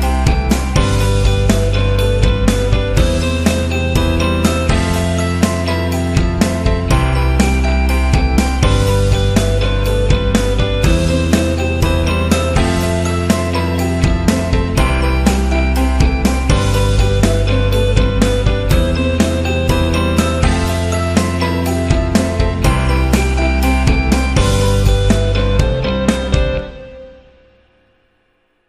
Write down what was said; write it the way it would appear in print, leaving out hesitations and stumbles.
(no speech)